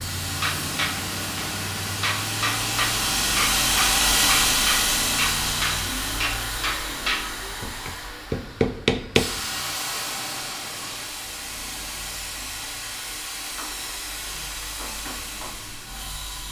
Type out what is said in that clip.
(no speech)